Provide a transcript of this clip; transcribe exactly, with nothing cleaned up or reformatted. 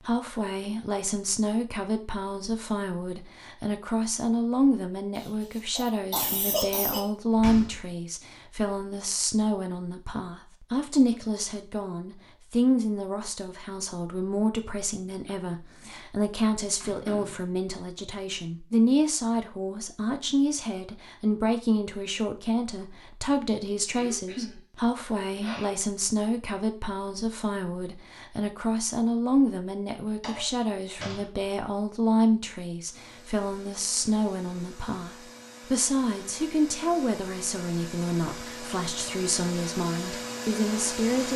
Halfway lay some snow-covered piles of firewood, and across and along them a network of shadows from the bare old lime trees fell on the snow and on the path. After Nicholas had gone, things in the Rostov household were more depressing than ever, and the Countess fell ill from mental agitation. The near-side horse, arching his head and breaking into a short canter, tugged at his traces. Halfway lay some snow-covered piles of firewood, and across and along them a network of shadows from the bare old lime trees fell on the snow and on the path. Besides, who can tell whether I saw anything or not, flashed through Sonia's mind. Within a spirit